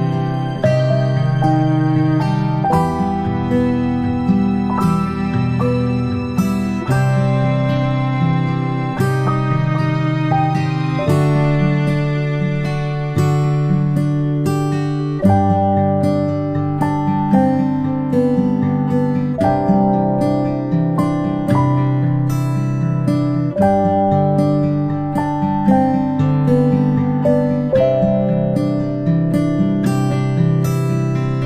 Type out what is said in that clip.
(no speech)